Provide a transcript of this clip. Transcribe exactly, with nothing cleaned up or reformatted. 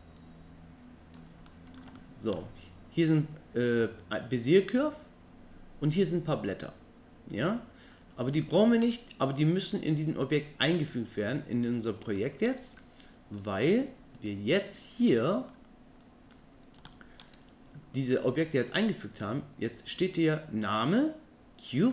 So, hier sind äh, Bezier-Curve und hier sind ein paar Blätter. Ja, aber die brauchen wir nicht, aber die müssen in diesem Objekt eingefügt werden, in unser Projekt jetzt, weil wir jetzt hier diese Objekte jetzt eingefügt haben. Jetzt steht hier Name, Cube,